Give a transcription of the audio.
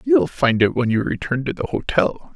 You'll find it when you return to the hotel.